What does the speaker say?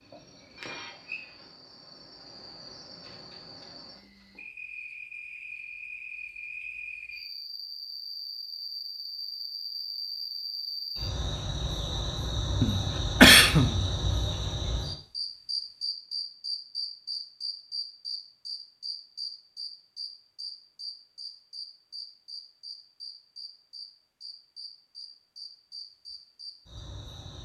(no speech)